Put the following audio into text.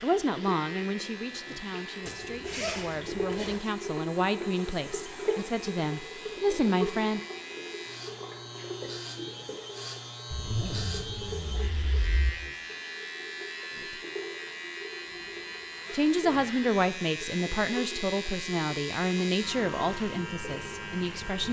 It was not long, and when she reached the town she went straight to the dwarfs, who were holding council in a wide green place, and said to them, "Listen, my friend." Changes a husband or wife makes in the partner's total personality are in the nature of altered emphasis in the expression